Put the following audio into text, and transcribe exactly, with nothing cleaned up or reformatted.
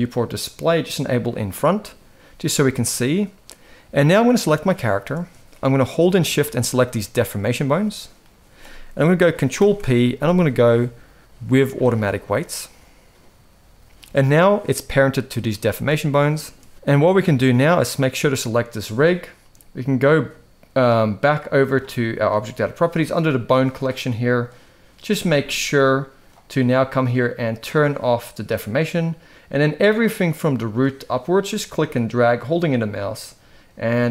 viewport display, just enable in front, just so we can see. And now I'm going to select my character. I'm going to hold in shift and select these deformation bones. And I'm going to go control P and I'm going to go with automatic weights. And now it's parented to these deformation bones. And what we can do now is make sure to select this rig. We can go um, back over to our object data properties under the bone collection here. Just make sure to now come here and turn off the deformation. And then everything from the root upwards, just click and drag, holding in the mouse. And